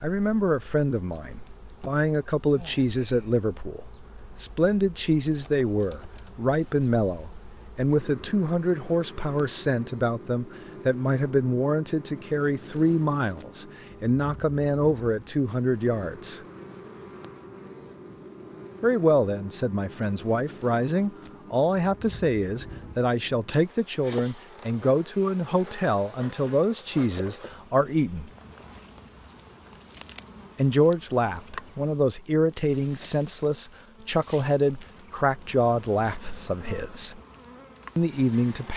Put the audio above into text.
I remember a friend of mine buying a couple of cheeses at Liverpool. Splendid cheeses they were, ripe and mellow, and with a 200 horsepower scent about them that might have been warranted to carry 3 miles and knock a man over at 200 yards. "Very well then," said my friend's wife, rising. "All I have to say is that I shall take the children and go to an hotel until those cheeses are eaten." And George laughed, one of those irritating, senseless, chuckle-headed, crack-jawed laughs of his. In the evening to